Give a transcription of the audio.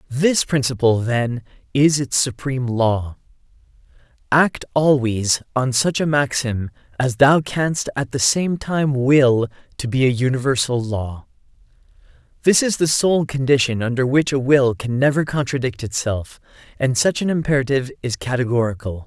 This principle, then, is its supreme law. Act always on such a maxim as thou canst at the same time will to be a universal law. This is the sole condition under which a will can never contradict itself, and such an imperative is categorical.